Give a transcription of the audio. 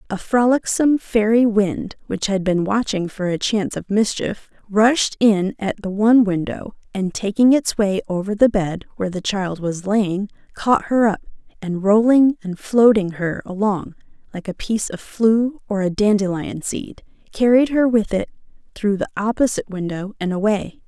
A frolicsome fairy wind, which had been watching for a chance of mischief, rushed in at the one window, and taking its way over the bed where the child was laying, caught her up, and rolling and floating her along, like a piece of flue or a dandelion seed, carried her with it through the opposite window and away.